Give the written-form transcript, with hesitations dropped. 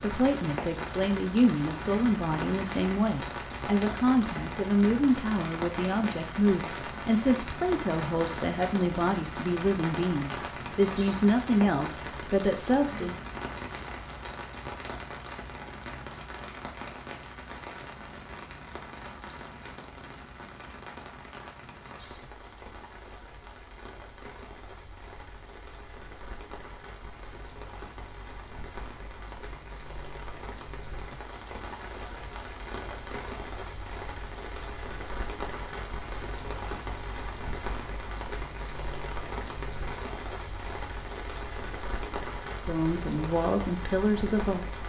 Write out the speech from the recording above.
The Platonists explained the union of soul and body in the same way, as the contact of a moving power with the object moved, and since Plato holds the heavenly bodies to be living beings, this means nothing else but that substance and walls and pillars of the vault.